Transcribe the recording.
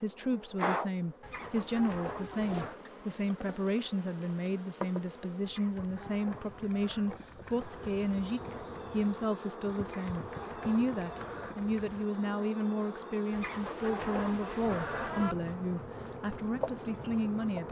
His troops were the same, his generals the same preparations had been made, the same dispositions, and the same proclamation, forte et énergique. He himself was still the same. He knew that, and knew that he was now even more experienced and skillful than before. Humbler, who, after recklessly flinging money at